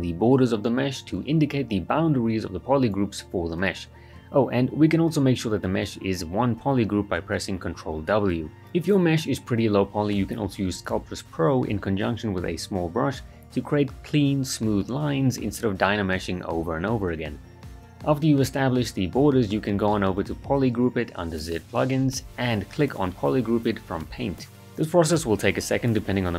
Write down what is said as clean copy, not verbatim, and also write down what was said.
the borders of the mesh to indicate the boundaries of the polygroups for the mesh. Oh, and we can also make sure that the mesh is one polygroup by pressing Ctrl W. If your mesh is pretty low poly, you can also use Sculptris Pro in conjunction with a small brush to create clean, smooth lines instead of dynameshing over and over again. After you've established the borders, you can go on over to Polygroup It under Z Plugins and click on Polygroup It from Paint. This process will take a second depending on the